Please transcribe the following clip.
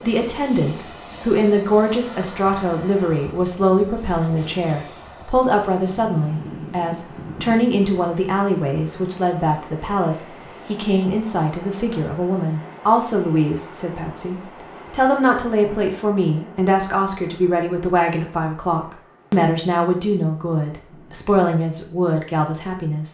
The attendant, who in the gorgeous Estrato livery was slowly propelling their chair, pulled up rather suddenly, as, turning into one of the alleyways which led back to the palace, he came in sight of the figure of a woman. "Also, Louise," said Patsy, "tell them not to lay a plate for me, and ask Oscar to be ready with the wagon at 5 o'clock. Matters now would do no good, spoiling as it would Galva's happiness.